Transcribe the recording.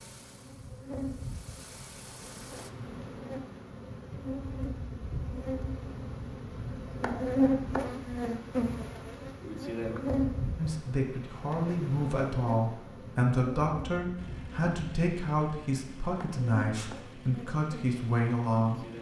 They could hardly move at all, and the doctor had to take out his pocket knife and cut his way along.